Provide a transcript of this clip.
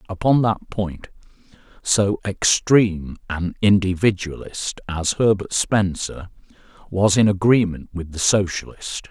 upon that point, so extreme an individualist as Herbert Spencer was in agreement with the socialist.